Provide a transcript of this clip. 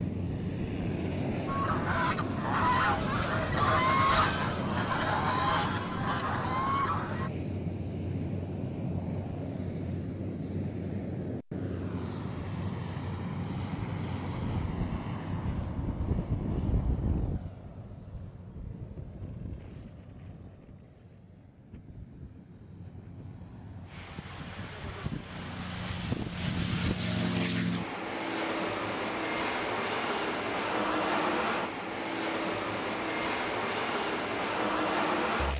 (no speech)